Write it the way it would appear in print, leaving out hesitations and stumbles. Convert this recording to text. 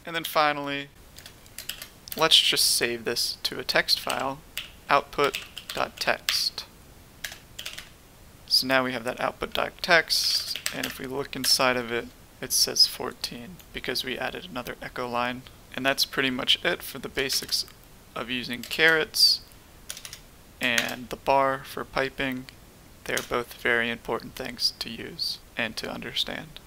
And then finally, let's just save this to a text file, output.txt. So now we have that output.txt, and if we look inside of it, it says 14 because we added another echo line. And that's pretty much it for the basics of using carets and the bar for piping. They're both very important things to use and to understand.